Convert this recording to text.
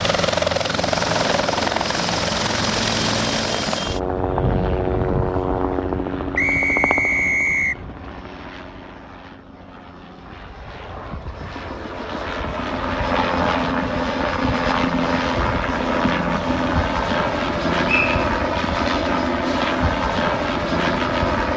(no speech)